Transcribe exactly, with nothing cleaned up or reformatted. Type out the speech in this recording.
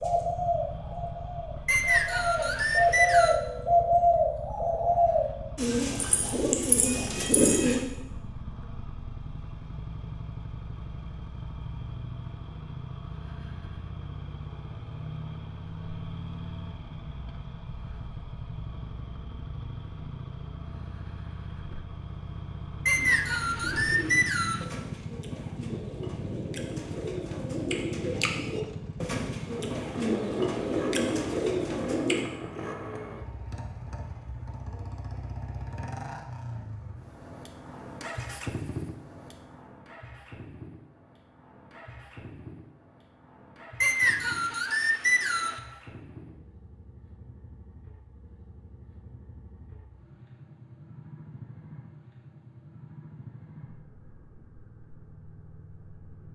(no speech)